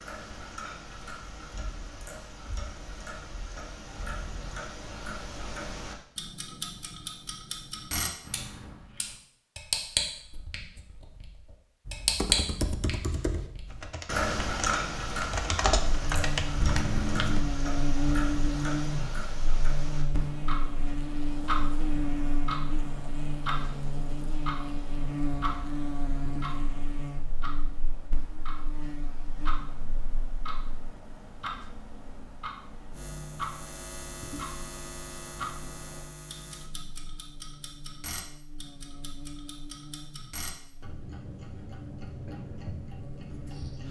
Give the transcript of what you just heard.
(no speech)